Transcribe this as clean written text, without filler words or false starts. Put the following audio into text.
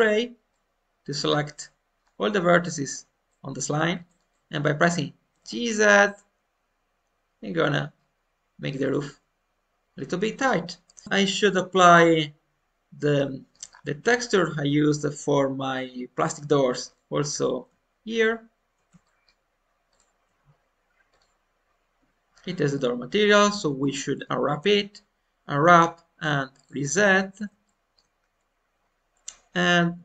spray to select all the vertices on this line, and by pressing GZ, we're gonna make the roof a little bit tight. I should apply the texture I used for my plastic doors also here. It is the door material, so we should unwrap it, unwrap and reset. And